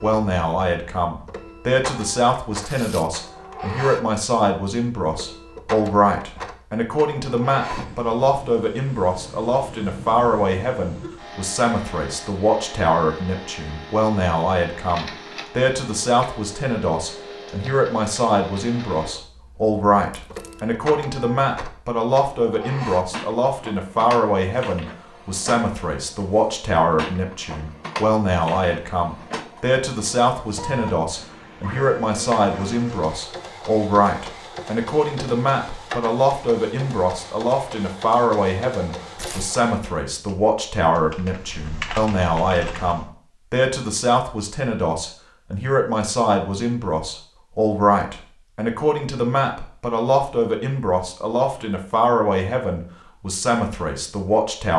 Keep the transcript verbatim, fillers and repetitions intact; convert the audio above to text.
Well now, I had come. There to the south was Tenedos, and here at my side was Imbros. All right, and according to the map, but aloft over Imbros, aloft in a faraway heaven, was Samothrace, the watchtower of Neptune. Well now, I had come. There to the south was Tenedos, and here at my side was Imbros. All right, and according to the map, but aloft over Imbros, aloft in a faraway heaven, was Samothrace, the watchtower of Neptune. Well now, I had come. There to the south was Tenedos, and here at my side was Imbros. All right, and according to the map, but aloft over Imbros, aloft in a faraway heaven, was Samothrace, the watchtower of Neptune. Well now, I had come. There to the south was Tenedos, and here at my side was Imbros. All right, and according to the map, but aloft over Imbros, aloft in a faraway heaven, was Samothrace, the watchtower